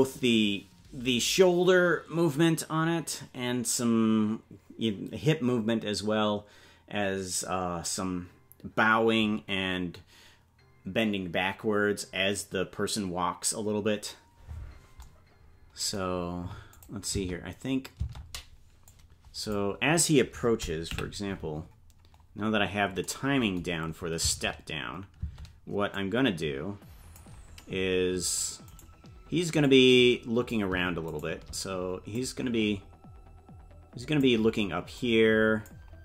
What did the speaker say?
the shoulder movement on it and some hip movement, as well as some bowing and bending backwards as the person walks a little bit. So let's see here. I think so as he approaches, for example, now that I have the timing down for the step down, what I'm gonna do is he's gonna be looking around a little bit. So he's gonna be looking up here.